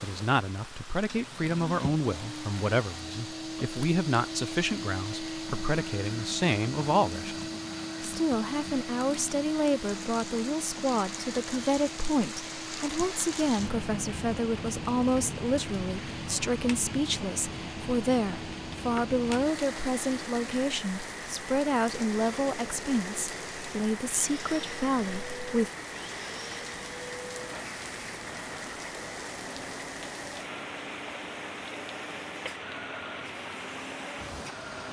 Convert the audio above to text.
It is not enough to predicate freedom of our own will, from whatever reason, if we have not sufficient grounds for predicating the same of all rational. Still, half an hour's steady labor brought the little squad to the coveted point, and once again Professor Featherwit was almost literally stricken speechless, for there, far below their present location, spread out in level expanse, lay the secret valley with